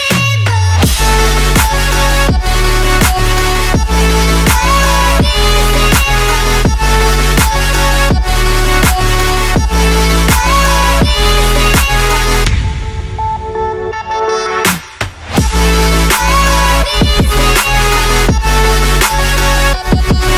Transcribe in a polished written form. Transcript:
(no speech)